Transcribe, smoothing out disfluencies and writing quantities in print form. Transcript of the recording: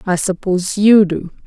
I suppose you do.